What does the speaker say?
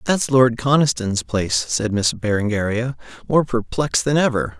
"That's Lord Coniston's place," said Miss Berengaria, more perplexed than ever.